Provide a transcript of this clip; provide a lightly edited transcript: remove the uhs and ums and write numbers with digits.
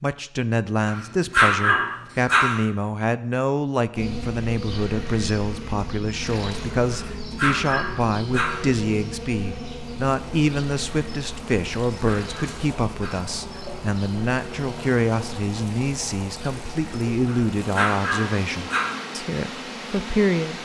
Much to Ned Land's displeasure, Captain Nemo had no liking for the neighborhood of Brazil's populous shores because he shot by with dizzying speed. Not even the swiftest fish or birds could keep up with us, and the natural curiosities in these seas completely eluded our observation. Here, for period.